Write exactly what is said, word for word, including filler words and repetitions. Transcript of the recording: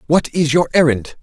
What is your errand?